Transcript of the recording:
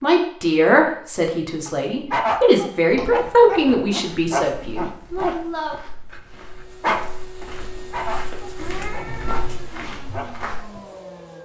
"My dear," said he to his lady, "it is very provoking that we should be so few." "My love."